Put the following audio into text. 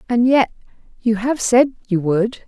And yet, you have said you would.